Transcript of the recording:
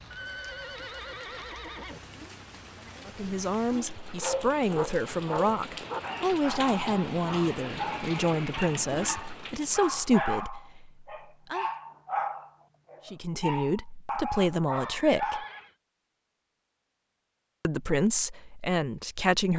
In his arms, he sprang with her from the rock. "I wish I hadn't one either," rejoined the Princess. "It is so stupid. She continued, "to play them all a trick," said the Prince, and catching